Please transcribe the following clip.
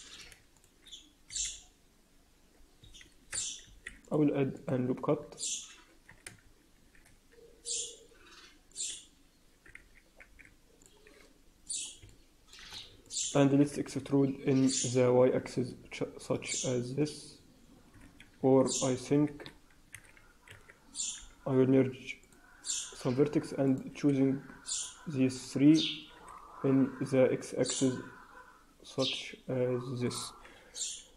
I will add a loop cut. And let's extrude in the y-axis such as this, or I think I will merge some vertex and choosing these three in the x-axis such as this.